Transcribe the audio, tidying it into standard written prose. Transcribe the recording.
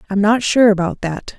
I'm not sure about that.